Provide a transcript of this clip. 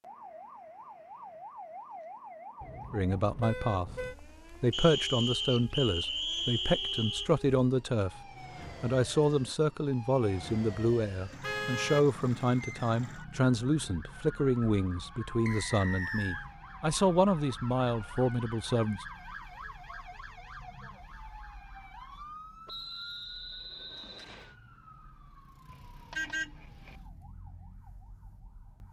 Ring about my path. They perched on the stone pillars, they pecked and strutted on the turf, and I saw them circle in volleys in the blue air, and show from time to time translucent, flickering wings between the sun and me. I saw one of these mild, formidable servants.